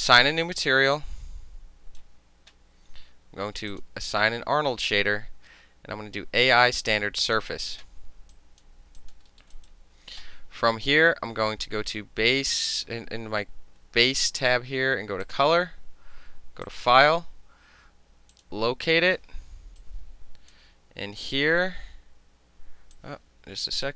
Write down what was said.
assign a new material. I'm going to assign an Arnold shader, and I'm going to do AI standard surface. From here, I'm going to go to base, in my base tab here, and go to color, go to file, locate it, and here, just a second.